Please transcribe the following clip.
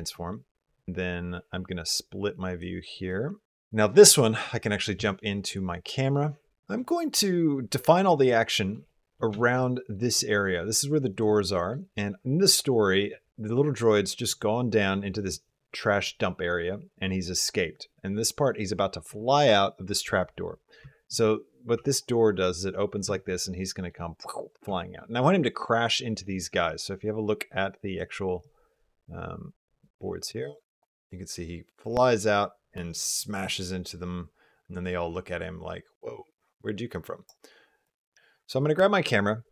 transform. Then I'm going to split my view here. Now this one, I can actually jump into my camera. I'm going to define all the action around this area. This is where the doors are. And in the story, the little droid's just gone down into this trash dump area and he's escaped. And this part, he's about to fly out of this trap door. So what this door does is it opens like this and he's going to come flying out. And I want him to crash into these guys. So if you have a look at the actual boards here, you can see he flies out and smashes into them. And then they all look at him like, whoa, where'd you come from? So I'm going to grab my camera